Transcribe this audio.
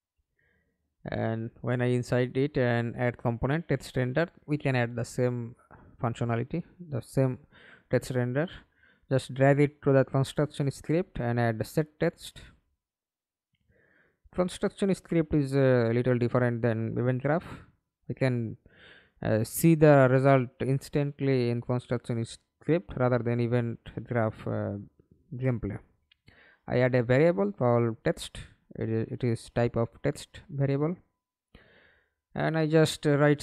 And when I inside it and add component text render, we can add the same functionality, the same text render. Just drag it to the construction script and add the set text. Construction script is a little different than event graph. We can see the result instantly in construction script rather than event graph gameplay. I add a variable called text. It is type of text variable, and I just write